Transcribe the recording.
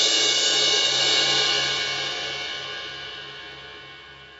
(no speech)